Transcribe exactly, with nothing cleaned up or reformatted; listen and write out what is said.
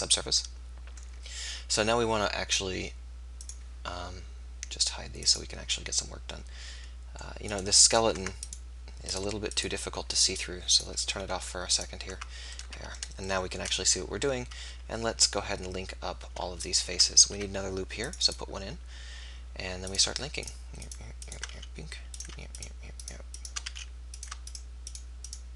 subsurface. So now we want to actually um, just hide these so we can actually get some work done. Uh, you know, this skeleton is a little bit too difficult to see through, so let's turn it off for a second here. There. And now we can actually see what we're doing, and let's go ahead and link up all of these faces. We need another loop here, so put one in, and then we start linking.